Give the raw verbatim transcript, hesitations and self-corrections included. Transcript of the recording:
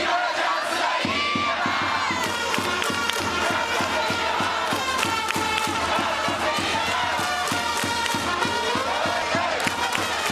(no speech)